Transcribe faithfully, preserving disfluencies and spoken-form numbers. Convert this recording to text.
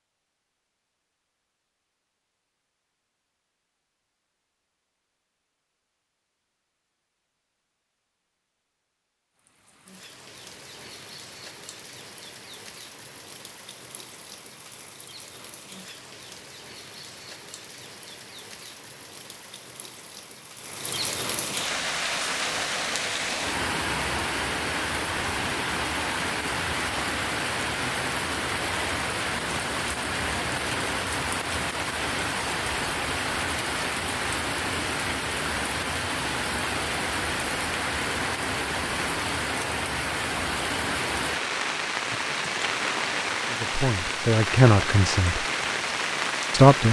Point that I cannot consent. Stop doing